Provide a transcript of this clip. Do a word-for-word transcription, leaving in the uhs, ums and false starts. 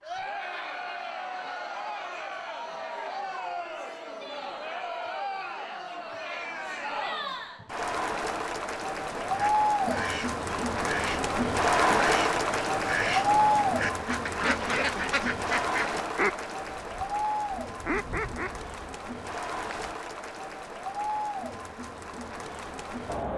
(no speech)